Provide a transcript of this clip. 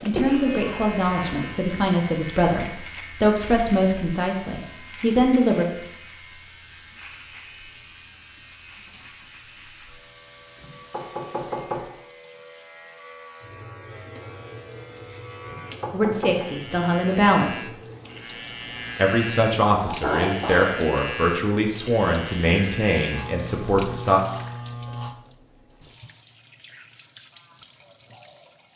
In terms of grateful acknowledgment for the kindness of his brother, though expressed most concisely, he then delivered safety still hung in the balance. Every such officer is, therefore, virtually sworn to maintain and support the